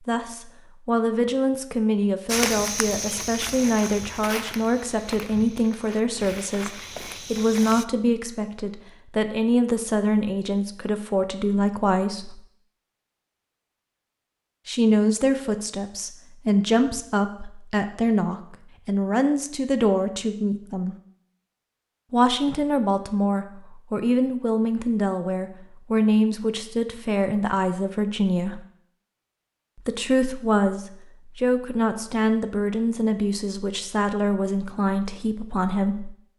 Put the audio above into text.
Thus, while the Vigilance Committee of Philadelphia especially neither charged nor accepted anything for their services, it was not to be expected that any of the Southern agents could afford to do likewise. She knows their footsteps and jumps up at their knock and runs to the door to meet them. Washington or Baltimore, or even Wilmington, Delaware, were names which stood fair in the eyes of Virginia. The truth was, Joe could not stand the burdens and abuses which Sadler was inclined to heap upon him.